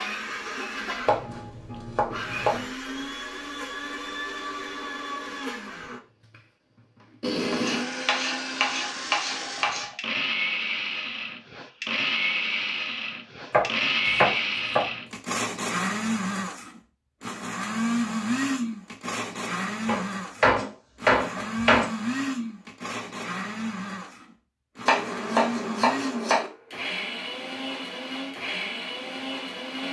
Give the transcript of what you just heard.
(no speech)